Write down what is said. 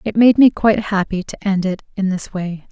It made me quite happy to end it in this way.